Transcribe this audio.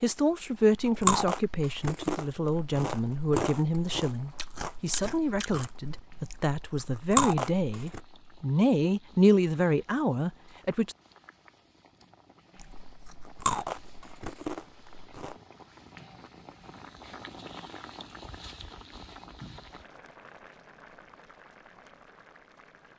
His thoughts reverting from his occupation to the little old gentleman who had given him the shilling, he suddenly recollected that that was the very day, nay, nearly the very hour, at which